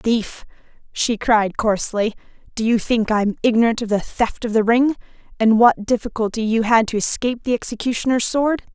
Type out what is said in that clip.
thief!" she cried coarsely. "Do you think I'm ignorant of the theft of the ring, and what difficulty you had to escape the executioner's sword?"